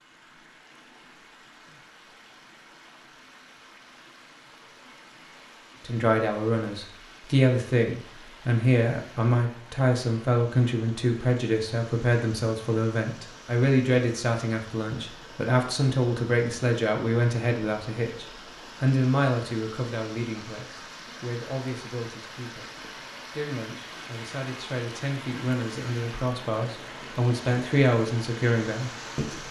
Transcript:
Dried our runners. The other thing, and here are my tiresome fellow countrymen too prejudiced to have prepared themselves for the event. I really dreaded starting after lunch, but after some trouble to break the sledge out, we went ahead without a hitch, and in a mile or two recovered our leading place, with obvious ability to keep it. During lunch, I decided to try the 10 feet runners under the crossbars, and we spent 3 hours in securing them.